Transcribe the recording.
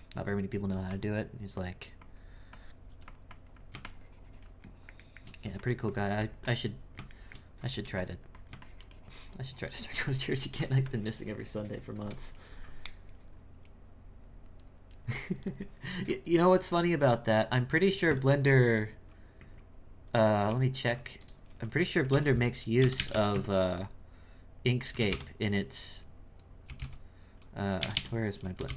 Not very many people know how to do it. He's like, yeah, pretty cool guy. I should try to start going to church again. I've been missing every Sunday for months. You know what's funny about that? I'm pretty sure Blender, let me check. I'm pretty sure Blender makes use of Inkscape in its, where is my Blender?